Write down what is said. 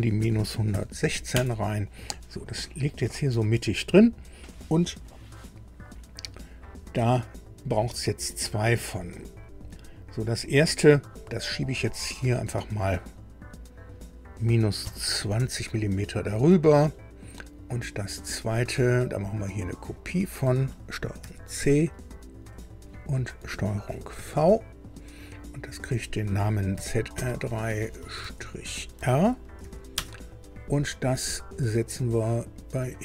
die minus 116 rein. So, das liegt jetzt hier so mittig drin und da braucht es jetzt 2 von. So, das erste, das schiebe ich jetzt hier einfach mal minus 20 mm darüber. Und das zweite, da machen wir hier eine Kopie von STRG C und STRG V. Und das kriegt den Namen ZR3-R. Und das setzen wir bei